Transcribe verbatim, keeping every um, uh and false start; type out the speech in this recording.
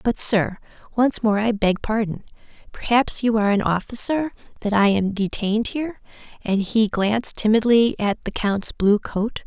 But, sir, once more I beg pardon. Perhaps you are an officer, that I am detained here?" And he glanced timidly at the Count's blue coat.